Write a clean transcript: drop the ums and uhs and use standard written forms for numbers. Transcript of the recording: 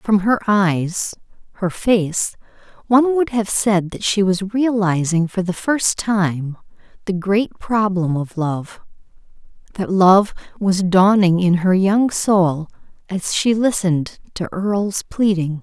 From her eyes, her face, one would have said that she was realizing for the first time the great problem of love, that love was dawning in her young soul as she listened to Earl's pleading.